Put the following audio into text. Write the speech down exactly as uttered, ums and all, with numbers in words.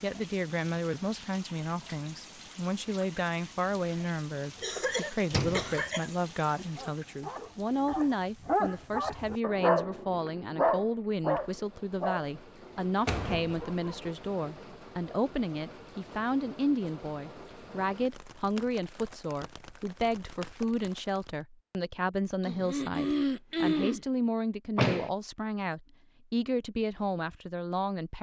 Yet the dear grandmother was most kind to me in all things, and when she lay dying far away in Nuremberg, she prayed that little Fritz might love God and tell the truth. One autumn night, when the first heavy rains were falling and a cold wind whistled through the valley, a knock came at the minister's door, and opening it, he found an Indian boy, ragged, hungry, and footsore, who begged for food and shelter from the cabins on the hillside, and hastily mooring the canoe, all sprang out, eager to be at home after their long and